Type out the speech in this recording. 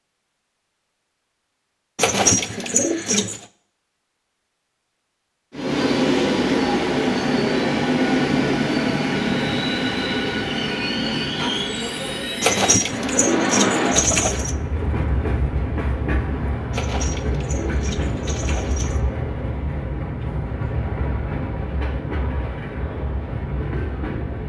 (no speech)